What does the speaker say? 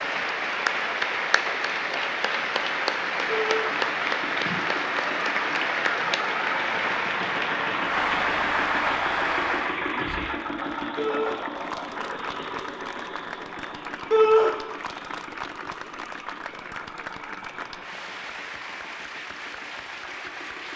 (no speech)